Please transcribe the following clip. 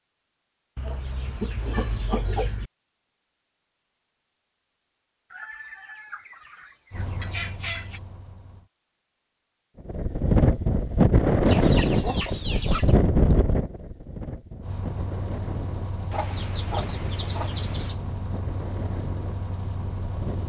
(no speech)